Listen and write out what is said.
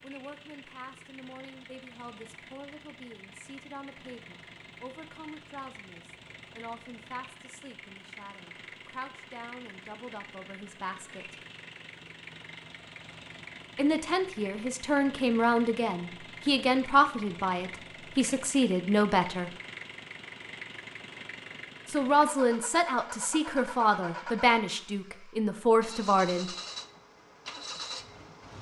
When the workmen passed in the morning, they beheld this poor little being seated on the pavement, overcome with drowsiness, and often fast asleep in the shadow, crouched down and doubled up over his basket. In the 10th year, his turn came round again. He again profited by it. He succeeded no better. So Rosalind set out to seek her father, the banished duke, in the forest of Arden.